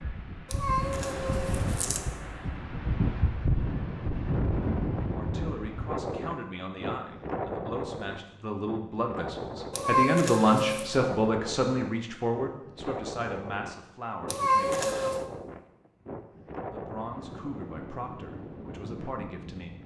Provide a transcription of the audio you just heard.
Artillery cross-countered me on the eye, and the blow smashed the little blood vessels. At the end of the lunch, Seth Bullock suddenly reached forward, swept aside a mass of flowers which made it The Bronze Cougar by Proctor, which was a party gift to me.